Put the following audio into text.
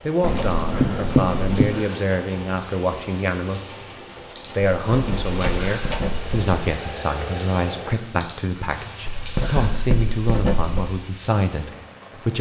They walked on, her father merely observing after watching the animal. "They are hunting somewhere near." He was not yet in sight when her eyes crept back to the package, her thoughts seeming to run upon what was inside it, which